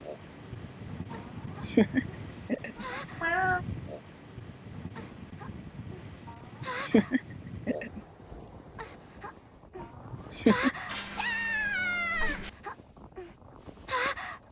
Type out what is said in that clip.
(no speech)